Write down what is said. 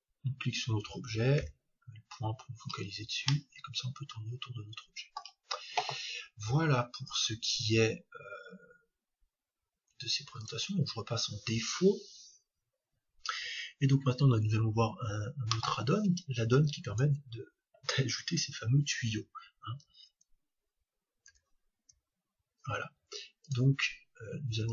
On clique sur notre objet, le point pour nous focaliser dessus, et comme ça on peut tourner autour de notre objet. Voilà pour ce qui est de ces présentations. Donc je repasse en défaut. Et donc maintenant nous allons voir un autre add-on, l'add-on qui permet d'ajouter ces fameux tuyaux. Voilà. Donc nous allons